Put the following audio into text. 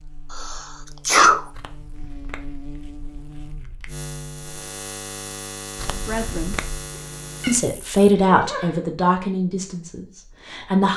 Brethren, sunset faded out over the darkening distances, and the